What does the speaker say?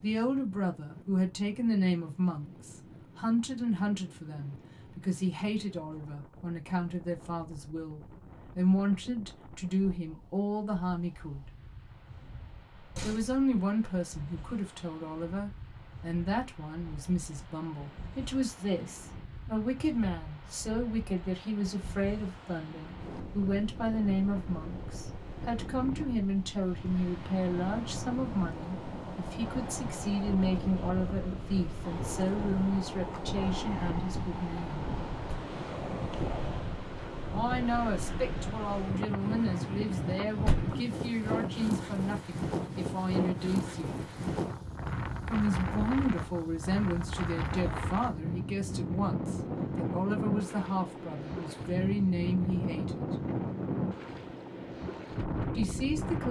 The older brother, who had taken the name of Monks, hunted and hunted for them because he hated Oliver on account of their father's will and wanted to do him all the harm he could. There was only one person who could have told Oliver, and that one was Mrs. Bumble. It was this, a wicked man, so wicked that he was afraid of thunder, who went by the name of Monks, had come to him and told him he would pay a large sum of money if he could succeed in making Oliver a thief and so ruin his reputation and his good name. I know a respectable old gentleman as lives there what will give you lodgings for nothing if I introduce you. From his wonderful resemblance to their dead father, he guessed at once that Oliver was the half-brother whose very name he hated. He seized the